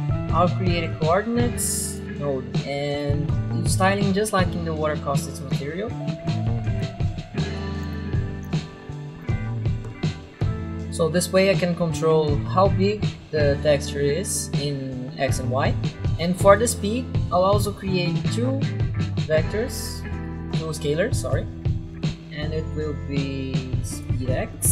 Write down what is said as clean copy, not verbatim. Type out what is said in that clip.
I'll create a coordinates node and do styling just like in the water caustics material. So this way I can control how big the texture is in X and Y. And for the speed, I'll also create two scalars, and it will be speed X